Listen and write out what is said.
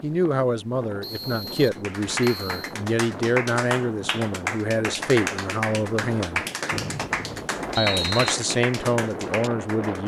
He knew how his mother, if not Kit, would receive her, and yet he dared not anger this woman who had his fate in the hollow of her hand. In much the same tone that the owners would have